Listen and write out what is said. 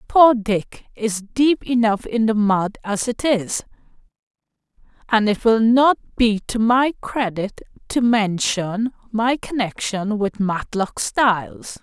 Poor Dick is deep enough in the mud as it is, and it will not be to my credit to mention my connection with Matlock Styles.